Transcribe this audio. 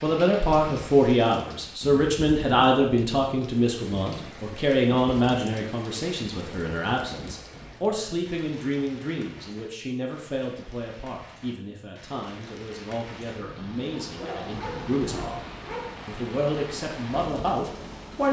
For the better part of 40 hours, Sir Richmond had either been talking to Miss Grammont, or carrying on imaginary conversations with her in her absence, or sleeping and dreaming dreams in which she never failed to play a part, even if at times it was an altogether amazing and incongruous part. If the world except muddle about, why